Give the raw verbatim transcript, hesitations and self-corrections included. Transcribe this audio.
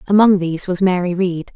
Among these was Mary Read.